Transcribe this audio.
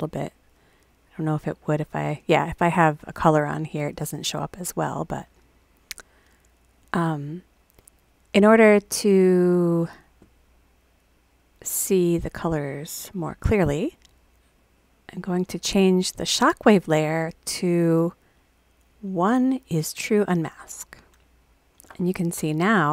little bit. I don't know if it would if I have a color on here, it doesn't show up as well, but in order to see the colors more clearly, I'm going to change the shockwave layer to 1 is true unmask. And you can see now